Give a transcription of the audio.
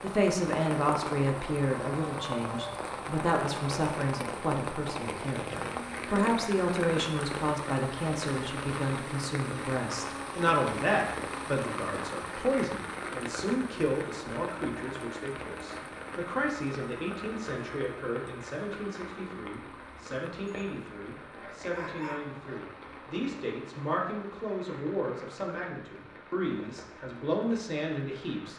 The face of Anne of Austria appeared a little changed, but that was from sufferings of quite a personal character. Perhaps the alteration was caused by the cancer which had begun to consume her breast. Not only that, but the guards are poisoned and soon kill the small creatures which they kiss. The crises of the 18th century occurred in 1763, 1783, 1793. These dates marking the close of wars of some magnitude. Breeze has blown the sand into heaps